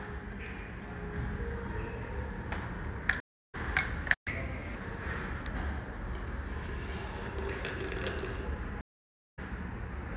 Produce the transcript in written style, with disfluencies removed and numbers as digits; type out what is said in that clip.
(no speech)